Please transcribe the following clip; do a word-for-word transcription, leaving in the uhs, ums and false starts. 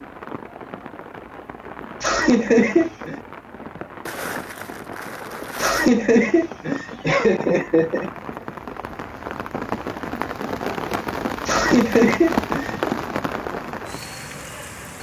(no speech)